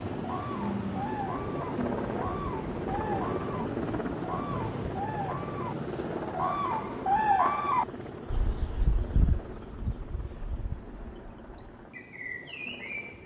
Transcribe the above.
(no speech)